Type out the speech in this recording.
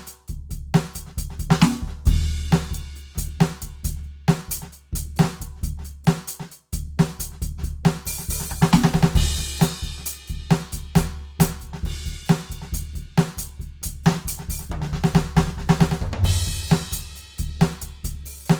(no speech)